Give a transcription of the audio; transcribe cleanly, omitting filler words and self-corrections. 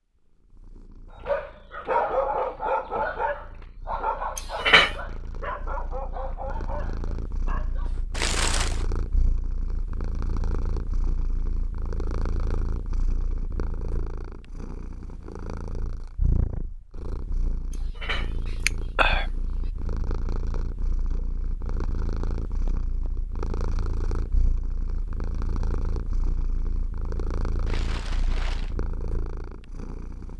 (no speech)